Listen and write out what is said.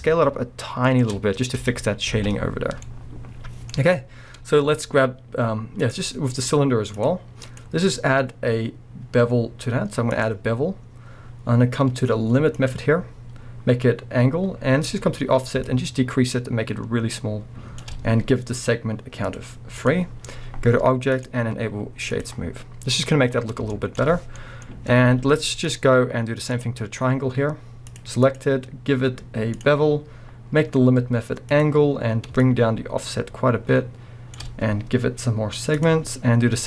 scale it up a tiny little bit just to fix that shading over there. Okay, so let's grab, just with the cylinder as well. Let's just add a bevel to that. So I'm going to add a bevel. I'm going to come to the limit method here, make it angle, and just come to the offset and just decrease it and make it really small, and give the segment a count of 3. Go to object and enable shade smooth. This is going to make that look a little bit better. And let's just go and do the same thing to the triangle here. Select it, give it a bevel, make the limit method angle, and bring down the offset quite a bit, and give it some more segments, and do the